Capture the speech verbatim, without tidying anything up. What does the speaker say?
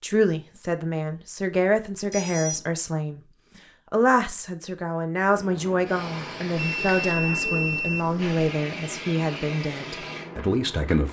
"Truly," said the man, "Sir Gareth and Sir Gaheris are slain." "Alas!" said Sir Gawain, "now is my joy gone." And then he fell down and swooned, and long he lay there as he had been dead. "At least I can